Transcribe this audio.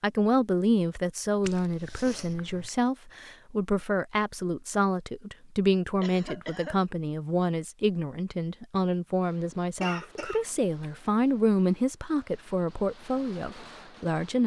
I can well believe that so learned a person as yourself would prefer absolute solitude to being tormented with the company of one as ignorant and uninformed as myself. Could a sailor find room in his pocket for a portfolio large enough